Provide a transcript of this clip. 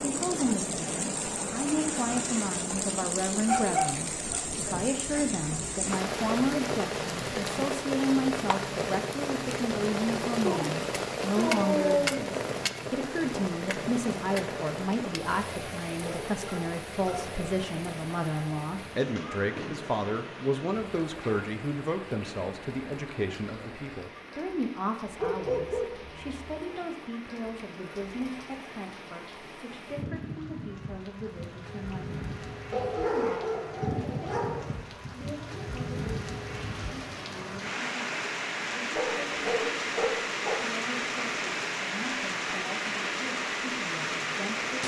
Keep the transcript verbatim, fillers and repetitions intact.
In closing this prayer, I may quiet the minds of our reverend brethren if I assure them that my former objection to associating myself directly with the conversion of Ramona no longer exists. It occurred to me that Missus Irecourt might be occupying the customary false position of a mother-in-law. Edmund Drake, his father, was one of those clergy who devote themselves to the education of the people. During the office hours, she studied those details of the business at Frankfurt which differed from the details of the business in London.